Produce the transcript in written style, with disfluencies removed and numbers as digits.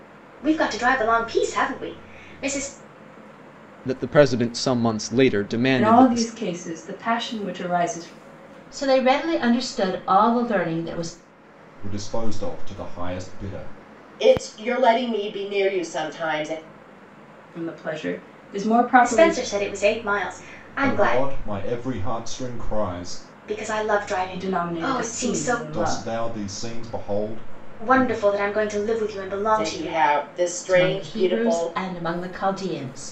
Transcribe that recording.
We've got to drive a long piece, haven't we? That the president some months later demanded... In all these cases, the passion which arises... So they readily understood all the learning that was... were disposed of to the highest bidder. It's you're letting me be near you sometimes. From the pleasure is more properly... Spencer said it was 8 miles. I'm glad. God, my every heartstring cries. Because I love driving. Denominated. Oh, it seems so... Dost thou these scenes behold? Wonderful that I'm going to live with you and belong to you. Have this strange, beautiful... and among the Chaldeans.